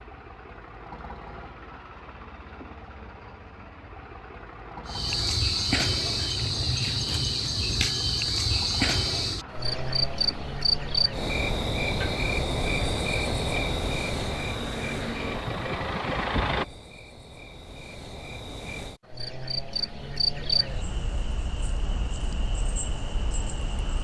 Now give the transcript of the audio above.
(no speech)